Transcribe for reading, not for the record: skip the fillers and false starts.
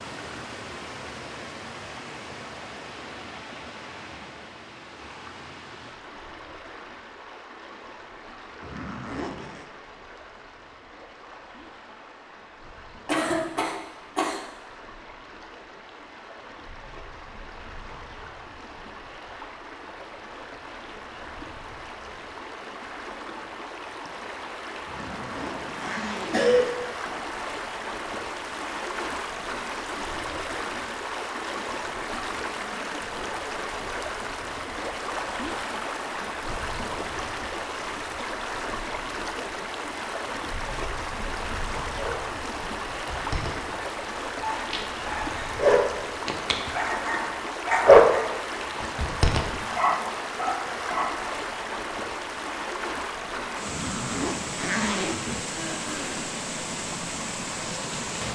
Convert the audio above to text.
(no speech)